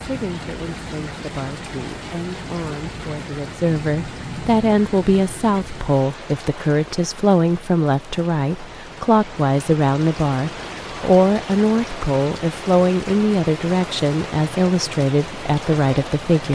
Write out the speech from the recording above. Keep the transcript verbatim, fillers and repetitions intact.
signature instruments the bar key and on toward the observer. That end will be a south pole if the current is flowing from left to right, clockwise around the bar, or a north pole if flowing in the other direction as illustrated at the right of the figure.